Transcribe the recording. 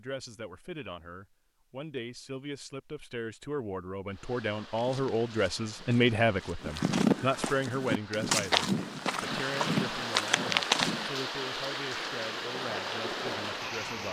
dresses that were fitted on her. One day, Sylvia slipped upstairs to her wardrobe and tore down all her old dresses and made havoc with them, not sparing her wedding dress either, but tearing and ripping them all up, so that there was hardly a shred or rag left big enough to dress her body.